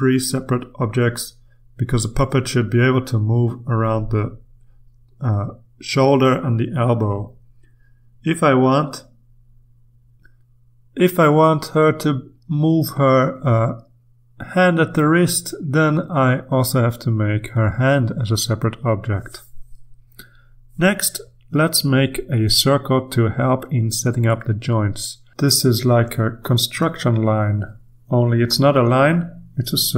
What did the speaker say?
3 separate objects because the puppet should be able to move around the shoulder and the elbow. If I want her to move her hand at the wrist, then I also have to make her hand as a separate object. Next, let's make a circle to help in setting up the joints. This is like a construction line, only it's not a line, it's a circle.